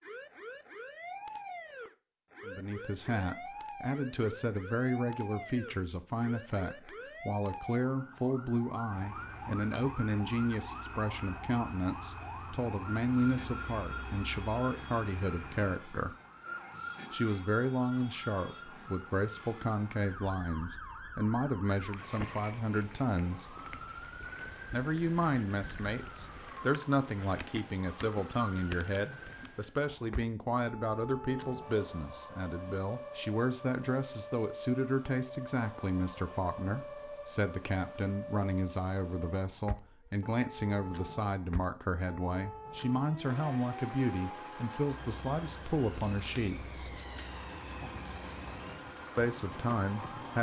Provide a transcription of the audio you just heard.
Beneath his hat added to a set of very regular features a fine effect, while a clear, full blue eye and an open, ingenuous expression of countenance told of manliness of heart and chivalric hardihood of character. She was very long and sharp, with graceful concave lines, and might have measured some 500 tons. "Never you mind, messmates. There's nothing like keeping a civil tongue in your head, especially being quiet about other people's business," added Bill. "She wears that dress as though it suited her taste exactly, Mr. Faulkner," said the captain, running his eye over the vessel and glancing over the side to mark her headway. "She minds her helm like a beauty, and feels the slightest pull upon her sheets." Space of time